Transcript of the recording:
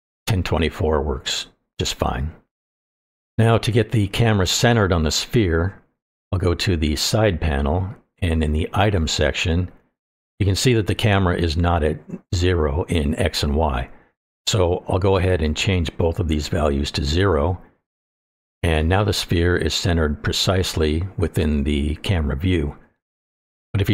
1024 works just fine. Now to get the camera centered on the sphere, I'll go to the side panel, and in the item section, you can see that the camera is not at 0 in X and Y. So I'll go ahead and change both of these values to 0. And now the sphere is centered precisely within the camera view.